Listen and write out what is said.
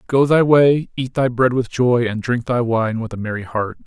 Go thy way, eat thy bread with joy, and drink thy wine with a merry heart.